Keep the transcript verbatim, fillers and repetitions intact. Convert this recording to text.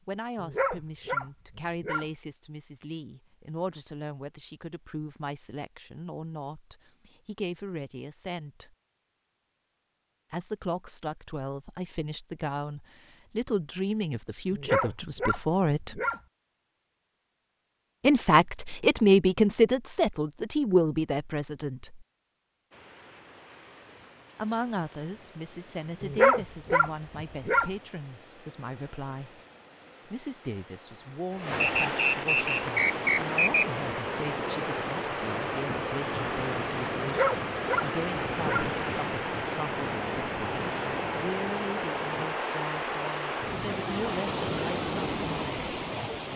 When I asked permission to carry the laces to Missus Lee, in order to learn whether she could approve my selection or not, he gave a ready assent. As the clock struck twelve, I finished the gown, little dreaming of the future that was before it. In fact, it may be considered settled that he will be their president. Among others, Missus Senator Davis has been one of my best patrons, was my reply. Missus Davis was warmly attached to Washington, and I often heard her say that she disliked the idea of a great Imperial Association and going south to suffer from trouble and deprivation, wearily leaving those dry corners, so there was no rest for either of us.